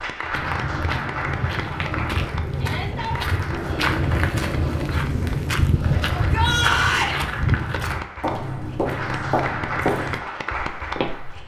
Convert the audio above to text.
(no speech)